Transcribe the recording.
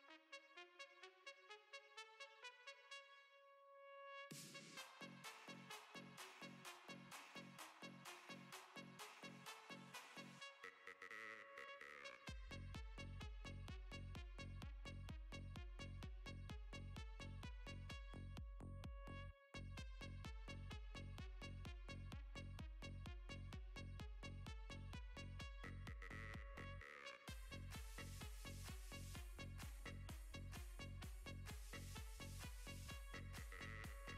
(no speech)